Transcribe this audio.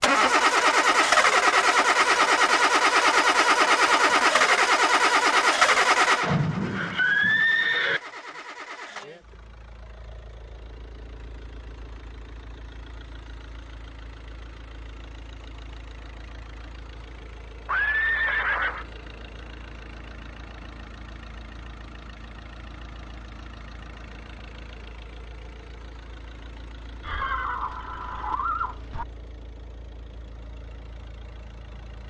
(no speech)